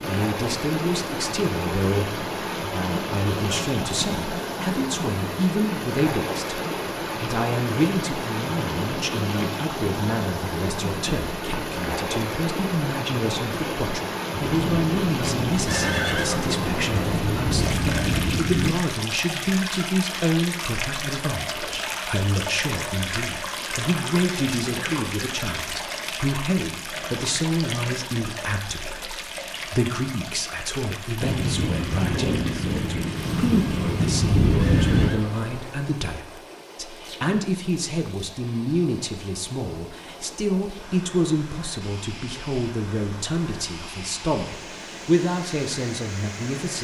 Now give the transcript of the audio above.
and a distinguished exterior will, I am constrained to say, have its way even with a beast, and I am willing to indulge in the upward manner for the rest of your term, calculated to impress the imagination of the quattro. It was by no means necessary for the satisfaction of the philosopher that the bargain should be to his own proper advantage. I am not sure, indeed, that he greatly disagreed with the child, who held that the soul lies in the abdomen. The Greeks, at all events, were practically thought, who employed the same word for the mind and the diaphragm. And if his head was diminutively small, still it was impossible to behold the rotundity of his stomach without a sense of magnificence.